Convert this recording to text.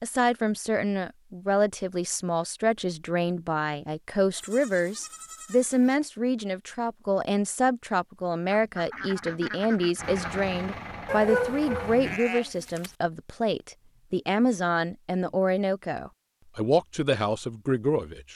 Aside from certain relatively small stretches drained by coast rivers, this immense region of tropical and subtropical America east of the Andes is drained by the three great river systems of the plate, the Amazon and the Orinoco. I walked to the house of Grigorovich,